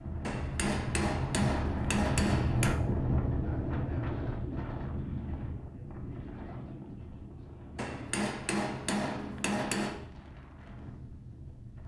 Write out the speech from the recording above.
(no speech)